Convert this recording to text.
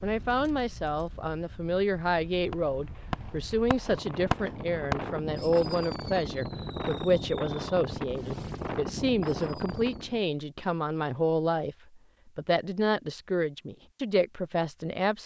When I found myself on the familiar Highgate Road, pursuing such a different errand from that old one of pleasure with which it was associated, it seemed as if a complete change had come on my whole life. But that did not discourage me. Mr. Dick professed an absolute